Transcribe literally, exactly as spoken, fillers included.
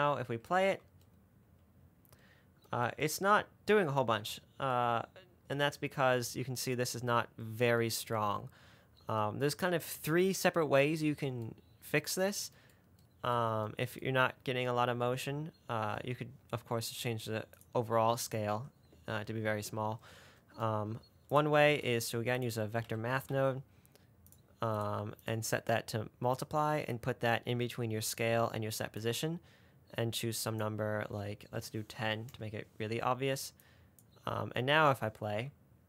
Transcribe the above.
Now, if we play it, uh, it's not doing a whole bunch. Uh, and that's because you can see this is not very strong. Um, there's kind of three separate ways you can fix this. Um, if you're not getting a lot of motion, uh, you could, of course, change the overall scale uh, to be very small. Um, one way is to, again, use a vector math node um, and set that to multiply and put that in between your scale and your set position and choose some number like, let's do ten to make it really obvious. Um, and now if I play,